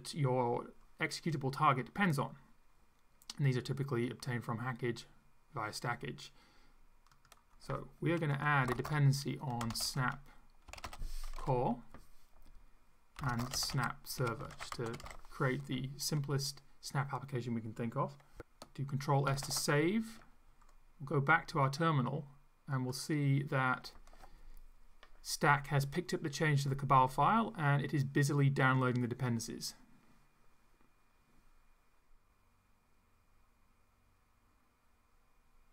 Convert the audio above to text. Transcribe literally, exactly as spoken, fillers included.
your executable target depends on. And these are typically obtained from Hackage via Stackage. So we are going to add a dependency on snap core and snap server just to create the simplest snap application we can think of. Do Control S to save. We'll go back to our terminal and we'll see that Stack has picked up the change to the Cabal file and it is busily downloading the dependencies.